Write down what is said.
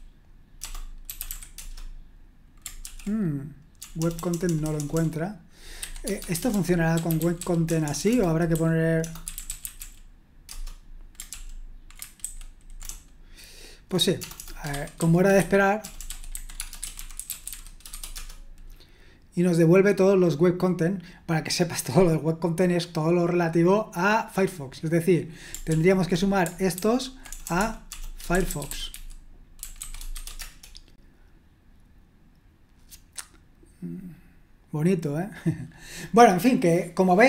Web content no lo encuentra. ¿Esto funcionará con web content así o habrá que poner...? Pues sí, como era de esperar, y nos devuelve todos los web content. Para que sepas, todo lo del web content es todo lo relativo a Firefox. Es decir, tendríamos que sumar estos a Firefox. Bonito, ¿eh? Bueno, en fin, que como veis,